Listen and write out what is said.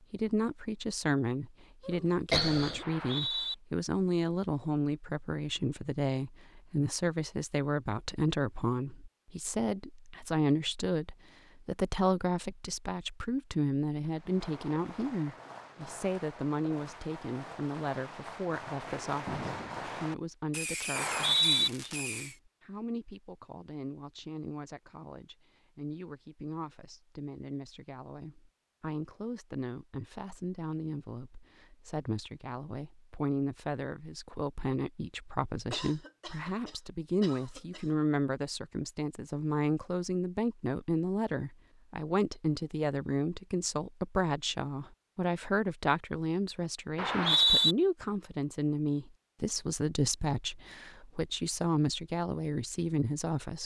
He did not preach a sermon. He did not give them much reading. It was only a little homely preparation for the day and the services they were about to enter upon. He said, as I understood, that the telegraphic dispatch proved to him that it had been taken out here. They say that the money was taken from the letter before it left this office, and it was under the charge of you and Channing. How many people called in while Channing was at college, and you were keeping office? Demanded Mr. Galloway. I enclosed the note and fastened down the envelope, said Mr. Galloway, pointing the feather of his quill pen at each proposition. Perhaps, to begin with, you can remember the circumstances of my enclosing the banknote in the letter. I went into the other room to consult a Bradshaw. What I've heard of Dr. Lamb's restoration has put new confidence into me. This was the dispatch which you saw Mr. Galloway receive in his office.